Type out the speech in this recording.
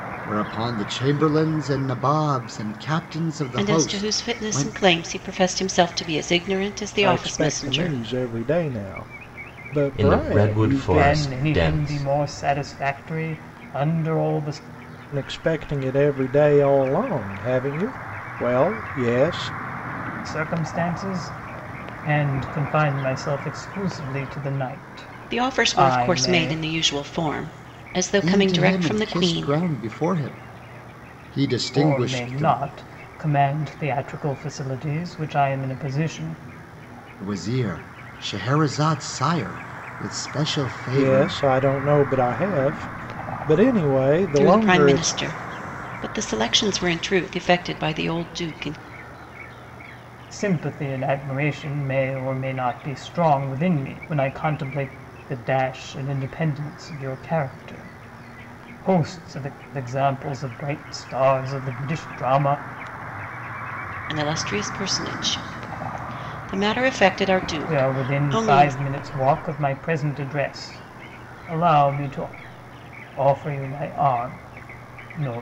Whereupon the chamberlains and nabobs and captains of the host, and as to whose fitness and claims he professed himself to be as ignorant as the office messenger. News every day now. But in the redwood forest, can anything be more satisfactory under all the... Been expecting it every day all along, haven't you? Well, yes. Circumstances, and confined myself exclusively to the night. The offers were, of course, made in the usual form, as though coming direct from the Queen. Ground before him. He distinguished or may not command theatrical facilities, which I am in a position. The Wazir, Scheherazade's sire, with special favor. Yes, I don't know, but I have. But anyway, the longer... Through the Prime Minister. But the selections were in truth effected by the old Duke. Sympathy and admiration may or may not be strong within me when I contemplate the dash and independence of your character. Hosts of examples of bright stars of the British drama. An illustrious personage. The matter affected our Duke. We are within 5 minutes' walk of my present address. Allow me to offer you my arm. No.